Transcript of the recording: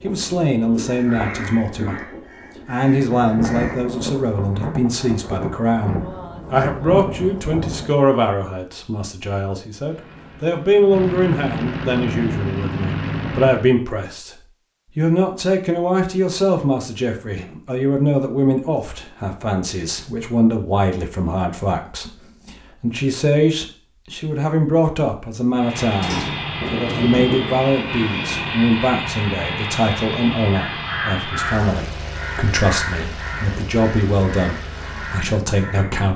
He was slain on the same night as Mortimer, and his lands, like those of Sir Rowland, have been seized by the crown. "I have brought you 20 score of arrowheads, Master Giles," he said. "They have been longer in hand than is usually with me, but I have been pressed." "You have not taken a wife to yourself, Master Geoffrey, or you would know that women oft have fancies which wander widely from hard facts. And she says she would have him brought up as a man-at-arms, so that he may do valiant deeds and win back someday the title and honour of his family. Contrast me, and if the job be well done, I shall take no count